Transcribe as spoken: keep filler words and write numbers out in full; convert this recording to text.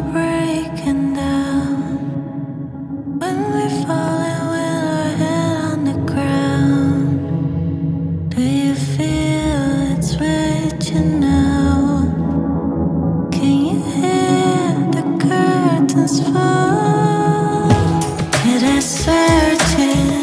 breaking down when we falling with our head on the ground. Do you feel it's reaching now? Can you hear the curtains fall? It is searching.